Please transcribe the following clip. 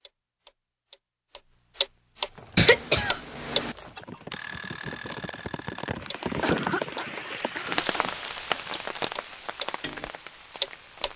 (no speech)